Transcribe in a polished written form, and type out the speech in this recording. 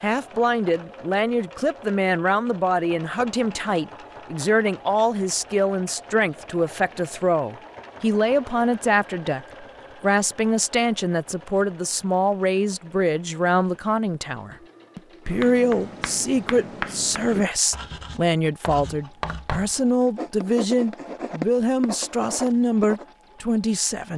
Half-blinded, Lanyard clipped the man round the body and hugged him tight, exerting all his skill and strength to effect a throw. He lay upon its afterdeck, grasping a stanchion that supported the small raised bridge round the conning tower. "Imperial Secret Service," Lanyard faltered. "Personal Division, Wilhelmstrasse number 27.